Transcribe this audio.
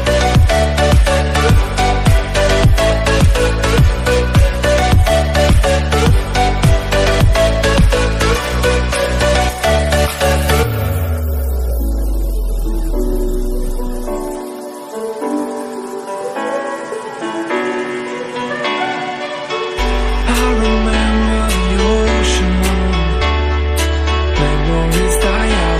I remember the ocean, memories die out.